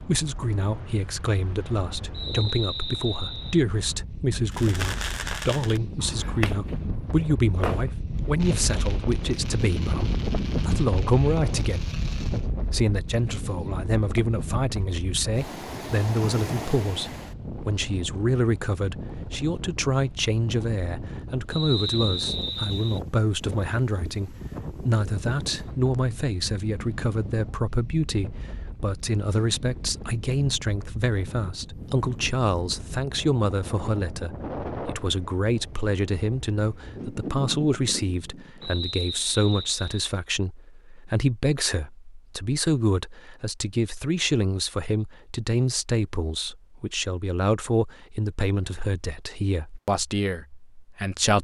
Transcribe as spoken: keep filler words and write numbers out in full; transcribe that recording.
"Missus Greenow," he exclaimed at last, jumping up before her. "Dearest Missus Greenow, darling Missus Greenow, will you be my wife? When you've settled which it's to be, ma'am, that'll all come right again. Seeing that gentlefolk like them have given up fighting, as you say." Then there was a little pause. "When she is really recovered, she ought to try change of air and come over to us. I will not boast of my handwriting. Neither that nor my face have yet recovered their proper beauty, but in other respects I gain strength very fast. Uncle Charles thanks your mother for her letter. It was a great pleasure to him to know that the parcel was received and gave so much satisfaction, and he begs her to be so good as to give three shillings for him to Dame Staples, which shall be allowed for in the payment of her debt here last year, and shall